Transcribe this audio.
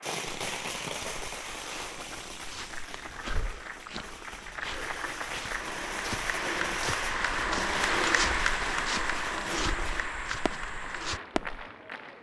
(no speech)